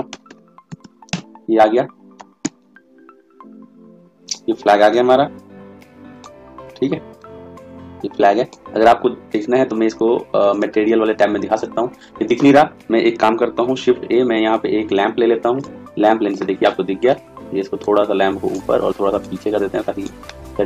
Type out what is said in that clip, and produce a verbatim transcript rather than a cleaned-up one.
ये आ गया, ये फ्लैग आ गया हमारा, ठीक है, ये फ्लैग है। अगर आपको देखना है तो मैं इसको मटेरियल वाले टैब में दिखा सकता हूँ, ये दिख नहीं रहा। मैं एक काम करता हूँ, शिफ्ट ए, मैं यहाँ पे एक लैंप ले लेता हूँ। लैंप लेने से देखिए आपको दिख गया, ये इसको थोड़ा सा लैंप को ऊपर और थोड़ा सा पीछे कर देते हैं ताकि